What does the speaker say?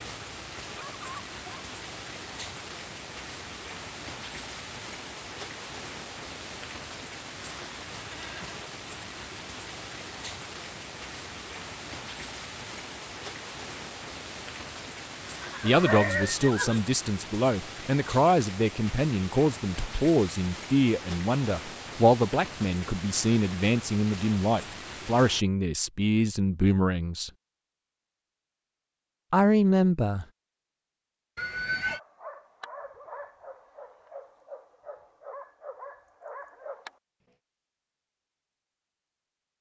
The other dogs were still some distance below, and the cries of their companion caused them to pause in fear and wonder, while the black men could be seen advancing in the dim light, flourishing their spears and boomerangs. I remember.